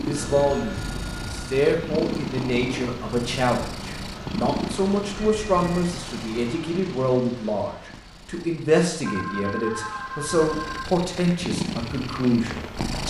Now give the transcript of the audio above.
this volume is therefore in the nature of a challenge, not so much to astronomers as to the educated world at large, to investigate the evidence for so portentous a conclusion.